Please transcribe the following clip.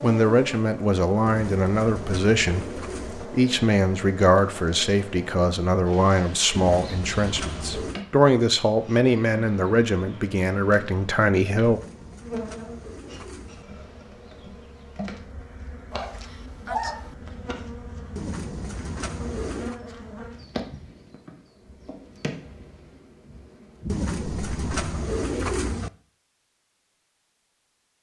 When the regiment was aligned in another position, each man's regard for his safety caused another line of small entrenchments. During this halt, many men in the regiment began erecting tiny hills.